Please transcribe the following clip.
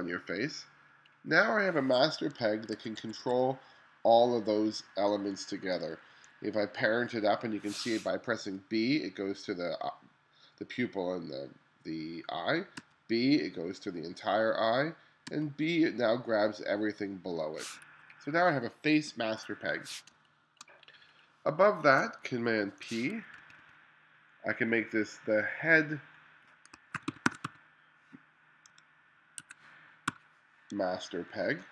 on your face. Now I have a master peg that can control all of those elements together. If I parent it up, and you can see it by pressing B, it goes to the pupil and the eye. B, it goes to the entire eye. And B, it now grabs everything below it. So now I have a face master peg. Above that, Command P, I can make this the head master peg.